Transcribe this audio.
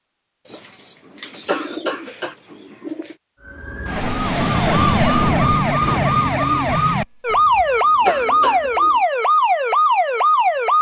(no speech)